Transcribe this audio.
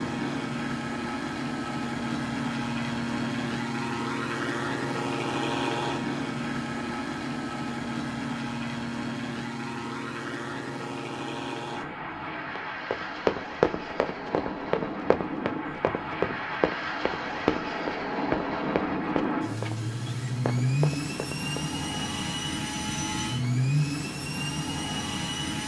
(no speech)